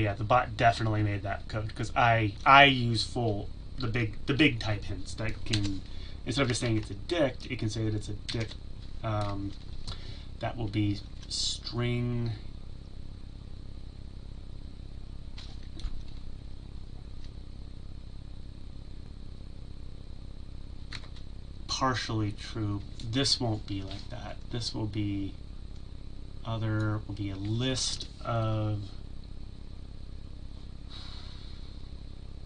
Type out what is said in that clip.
Yeah, the bot definitely made that code because I use the big type hints that can, instead of just saying it's a dict, it can say that it's a dict that will be string partially true. This won't be like that. This will be a list of